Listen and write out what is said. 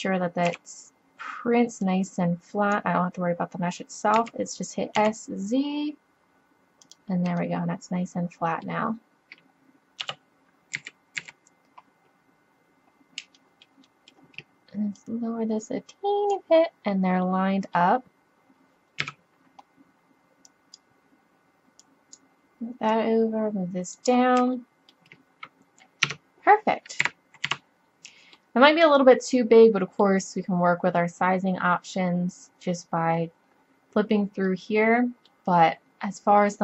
sure that that prints nice and flat. I don't have to worry about the mesh itself. It's just hit SZ, and there we go. And that's nice and flat now. Let's lower this a teeny bit, and they're lined up. Move that over, move this down. Perfect. It might be a little bit too big, but of course we can work with our sizing options just by flipping through here. But as far as the